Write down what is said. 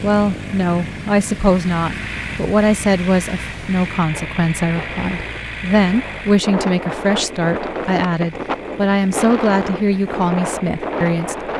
Well, no, I suppose not. But what I said was of no consequence, I replied. Then, wishing to make a fresh start, I added, but I am so glad to hear you call me Smith, experienced.